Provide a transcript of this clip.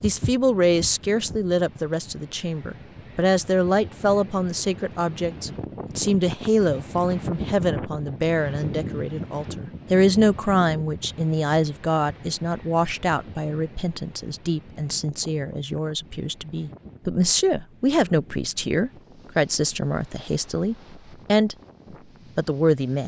These feeble rays scarcely lit up the rest of the chamber, but as their light fell upon the sacred objects, it seemed a halo falling from heaven upon the bare and undecorated altar. There is no crime which, in the eyes of God, is not washed out by a repentance as deep and sincere as yours appears to be." "But, monsieur, we have no priest here," cried Sister Martha hastily, "and—" But the worthy man